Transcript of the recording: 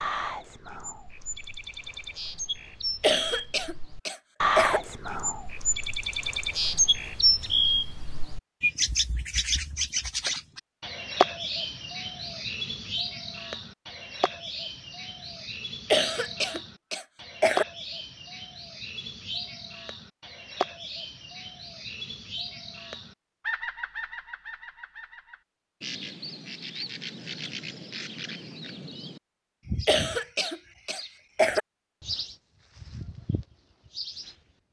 (no speech)